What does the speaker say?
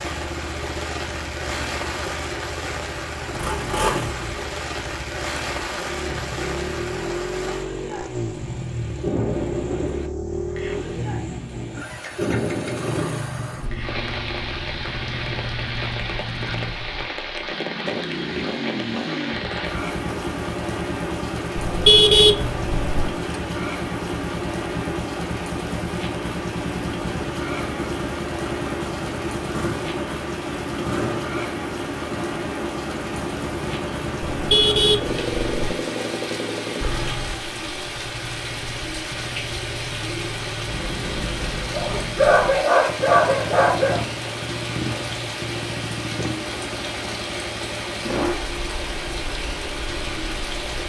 (no speech)